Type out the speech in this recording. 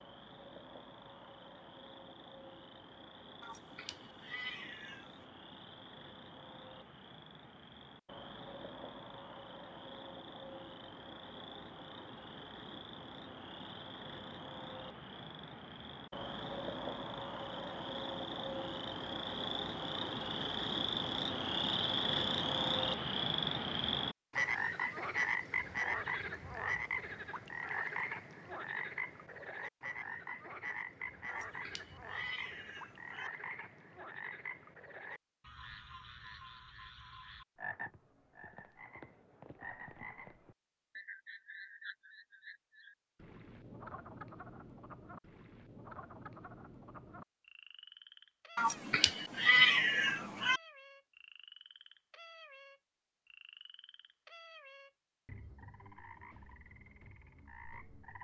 (no speech)